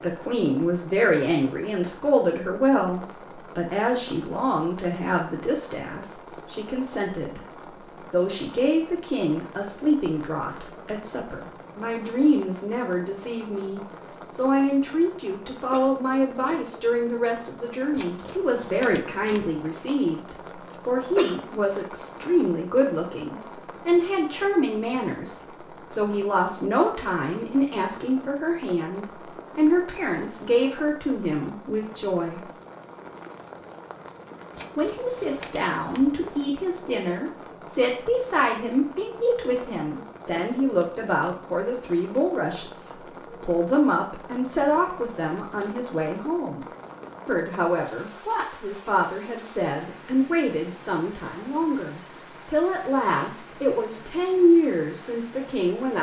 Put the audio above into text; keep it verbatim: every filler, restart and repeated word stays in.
The queen was very angry and scolded her well, but as she longed to have the distaff she consented, though she gave the king a sleeping draught at supper. "My dreams never deceive me, so I entreat you to follow my advice during the rest of the journey." He was very kindly received, for he was extremely good looking and had charming manners, so he lost no time in asking for her hand, and her parents gave her to him with joy. When he sits down to eat his dinner, sit beside him and eat with him. Then he looked about for the three bulrushes, pulled them up, and set off with them on his way home. He heard, however, what his father had said, and waited some time longer, till at last it was ten years since the king went